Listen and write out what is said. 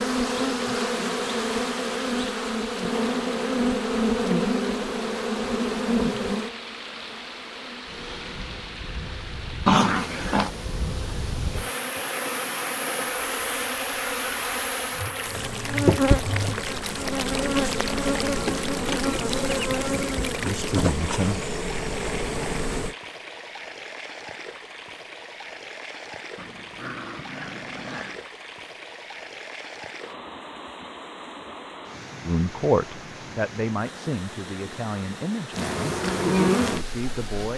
Court, that they might sing to the Italian image man, who received the boy